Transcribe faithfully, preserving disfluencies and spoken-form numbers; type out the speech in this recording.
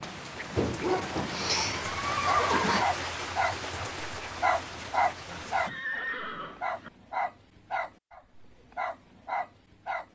(no speech)